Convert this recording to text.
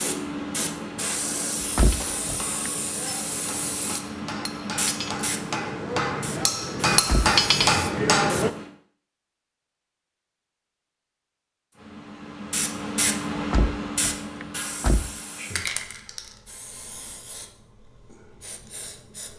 (no speech)